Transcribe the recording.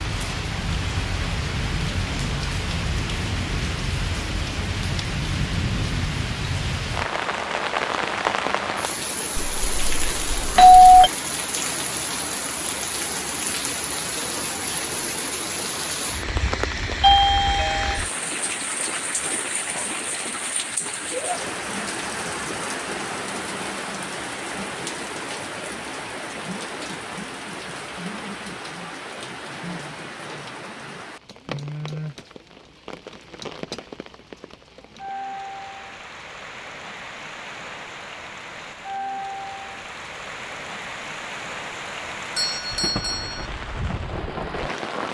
(no speech)